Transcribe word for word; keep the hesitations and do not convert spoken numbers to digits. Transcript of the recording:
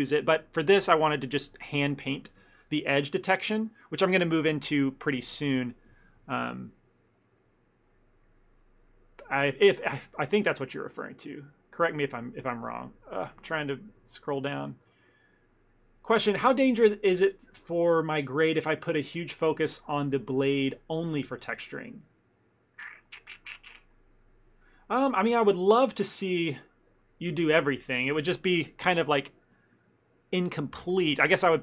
use it. But for this, I wanted to just hand paint the edge detection, which I'm going to move into pretty soon. Um, I, if, I, I think that's what you're referring to. Correct me if I'm, if I'm wrong. Uh, I'm trying to scroll down. Question, how dangerous is it for my grade if I put a huge focus on the blade only for texturing? Um, I mean, I would love to see you do everything. It would just be kind of like incomplete. I guess I would